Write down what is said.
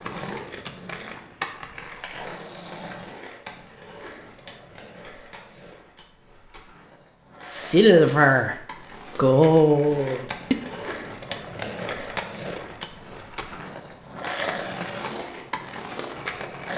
Silver. Gold.